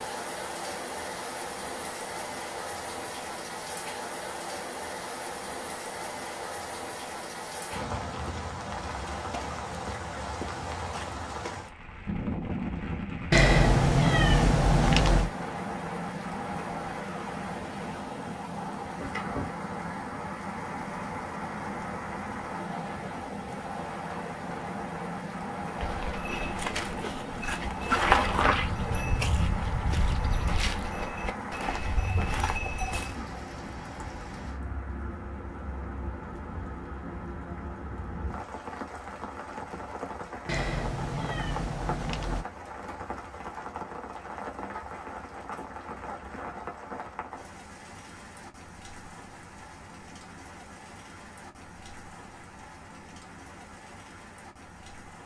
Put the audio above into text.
(no speech)